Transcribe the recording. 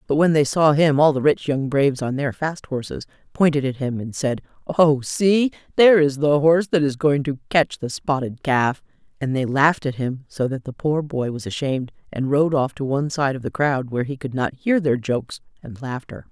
But when they saw him, all the rich young braves on their fast horses pointed at him and said, "Oh, see, there is the horse that is going to catch the spotted calf." And they laughed at him so that the poor boy was ashamed and rode off to one side of the crowd where he could not hear their jokes and laughter.